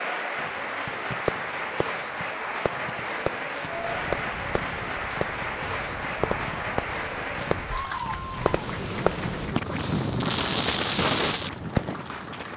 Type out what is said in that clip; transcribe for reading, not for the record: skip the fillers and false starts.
(no speech)